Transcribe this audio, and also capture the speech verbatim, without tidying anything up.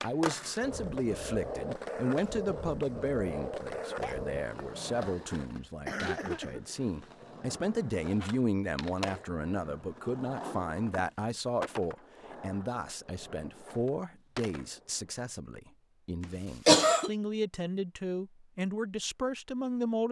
I was sensibly afflicted and went to the public burying place, where there were several tombs like that which I had seen. I spent the day in viewing them one after another, but could not find that I sought for, and thus I spent four days successively in vain. Willingly attended to, and were dispersed among the multitude